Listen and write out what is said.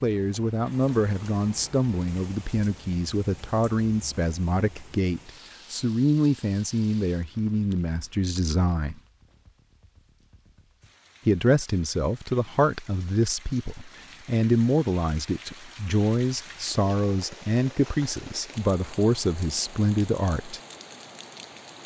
players without number have gone stumbling over the piano keys with a tottering, spasmodic gait, serenely fancying they are heeding the master's design. He addressed himself to the heart of this people, and immortalized its joys, sorrows, and caprices by the force of his splendid art.